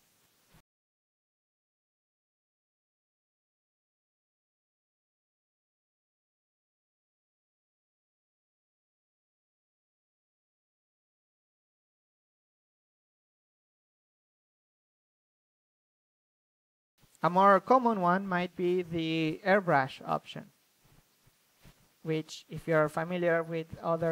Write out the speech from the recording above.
A more common one might be the airbrush option, which, if you're familiar with other